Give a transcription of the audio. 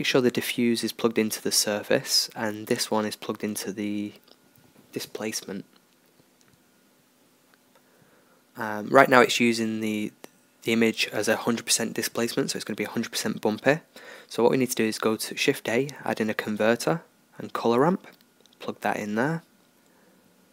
Make sure the diffuse is plugged into the surface, and this one is plugged into the displacement. Right now it's using the image as 100% displacement, so it's going to be 100% bumpy. So what we need to do is go to Shift A, add in a converter and color ramp, plug that in there.